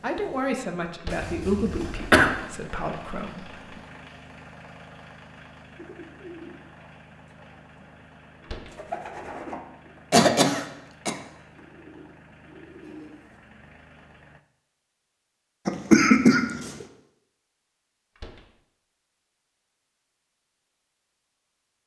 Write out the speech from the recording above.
I don't worry so much about the Oogaboo people, said Polychrome.